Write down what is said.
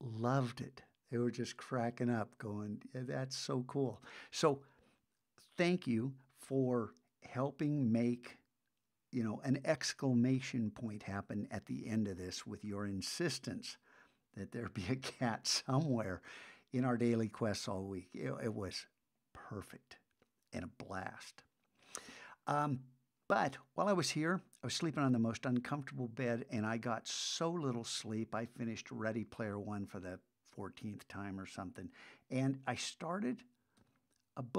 loved it. They were just cracking up going, yeah, that's so cool. So thank you for helping make, an exclamation point happen at the end of this with your insistence that there be a cat somewhere in our daily quests all week. It was perfect and a blast. But while I was here, I was sleeping on the most uncomfortable bed, and I got so little sleep. I finished Ready Player One for the 14th time or something. And I started a book.